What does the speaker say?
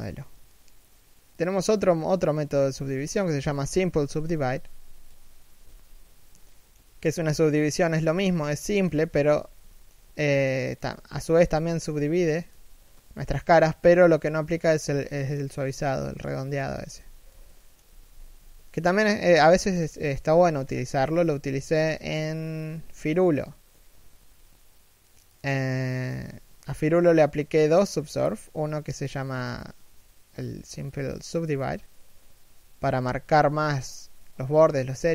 modelo. Tenemos otro método de subdivisión que se llama Simple Subdivide, que es una subdivisión, es lo mismo, es simple, pero a su vez también subdivide nuestras caras, pero lo que no aplica es el suavizado, el redondeado ese. Que también a veces está bueno utilizarlo, lo utilicé en Firulo. A Firulo le apliqué 2 subsurf, uno que se llama el Simple Subdivide, para marcar más los bordes, los